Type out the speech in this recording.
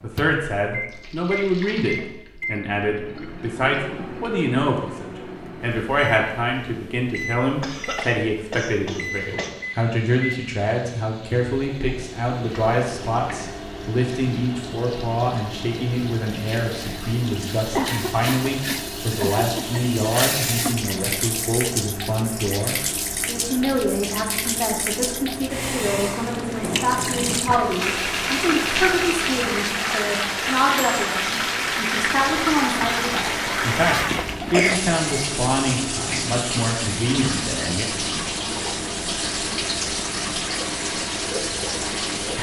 The third said nobody would read it, and added, "Besides, what do you know of the subject?" And before I had time to begin to tell him, said he expected it was very well. How gingerly she treads, how carefully picks out the driest spots, lifting each forepaw and shaking it with an air of supreme disgust, and finally, with the last few yards, reaching a reckless pull to the front door. It was humiliating to have to confess that this conceit of Theo was one of his most fascinating qualities, something perfectly sweet for an odd revelation, and she sat with him on the side of the bed. In fact, Theo found the spawning time much more convenient than